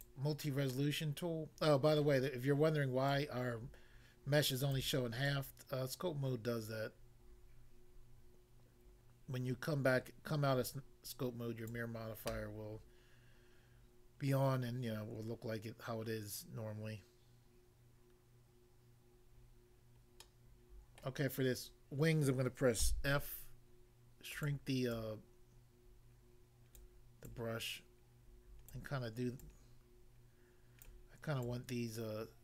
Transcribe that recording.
multi-resolution tool. Oh, by the way, if you're wondering why our mesh is only showing half, scope mode does that. When you come out of scope mode, your mirror modifier will be on, and will look like how it is normally. Okay, for this wings, I'm going to press F, shrink the brush, and kind of do. I kind of want these